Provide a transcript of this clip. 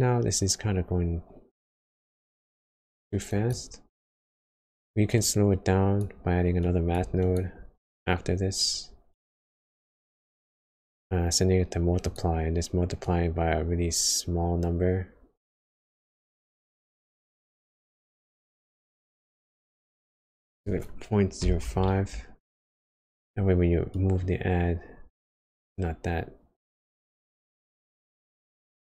Now this is kind of going too fast. We can slow it down by adding another math node after this. Sending it to multiply, and it's multiplying by a really small number. Do it 0.05. That way when you move the add, not that